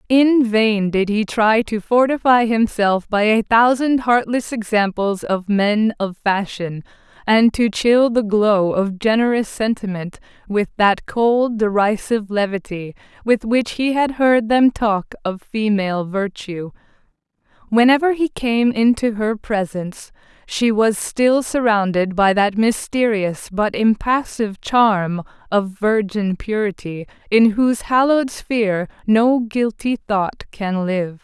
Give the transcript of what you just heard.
In vain did he try to fortify himself by 1,000 heartless examples of men of fashion, and to chill the glow of generous sentiment with that cold, derisive levity with which he had heard them talk of female virtue. Whenever he came into her presence, she was still surrounded by that mysterious but impassive charm of virgin purity, in whose hallowed sphere no guilty thought can live.